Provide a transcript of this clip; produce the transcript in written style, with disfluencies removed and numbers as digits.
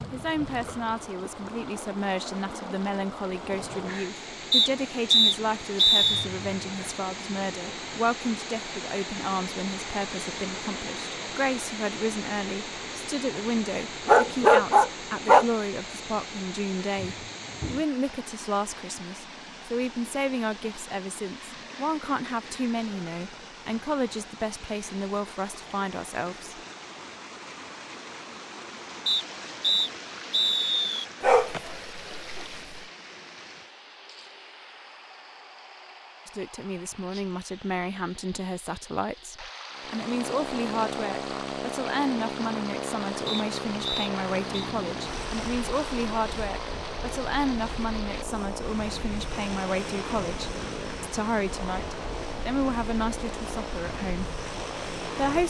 His own personality was completely submerged in that of the melancholy ghost-ridden youth, who, dedicating his life to the purpose of avenging his father's murder, welcomed death with open arms when his purpose had been accomplished. Grace, who had risen early, stood at the window, looking out at the glory of the sparkling June day. "You wouldn't look at us last Christmas, so we've been saving our gifts ever since. One can't have too many, you know, and college is the best place in the world for us to find ourselves." "Looked at me this morning," muttered Mary Hampton to her satellites, "and it means awfully hard work, but I'll earn enough money next summer to almost finish paying my way through college. And it means awfully hard work, but I'll earn enough money next summer to almost finish paying my way through college. It's to hurry tonight, then we will have a nice little supper at home." Their host